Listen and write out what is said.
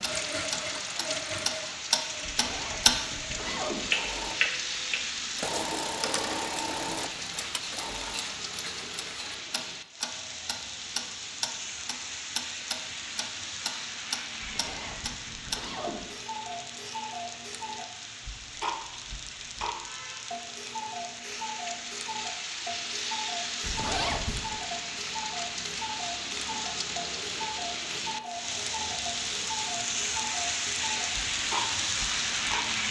(no speech)